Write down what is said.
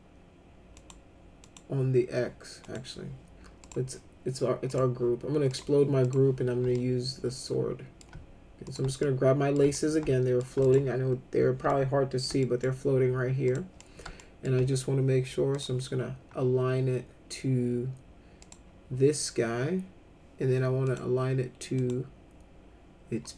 on the X. Actually, it's our group. I'm gonna explode my group, and I'm gonna use the sword. Okay, so I'm just gonna grab my laces again. They were floating. I know they're probably hard to see, but they're floating right here. And I just want to make sure, so I'm just gonna align it to this guy, and then I want to align it to its